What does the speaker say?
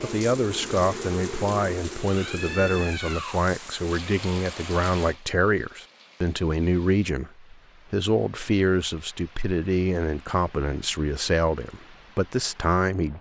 But the others scoffed in reply and pointed to the veterans on the flanks who were digging at the ground like terriers into a new region. His old fears of stupidity and incompetence reassailed him, but this time he